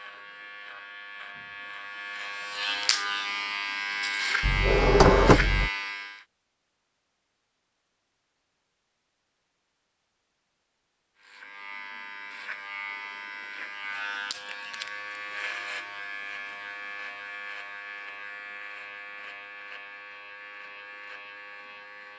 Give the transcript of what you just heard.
(no speech)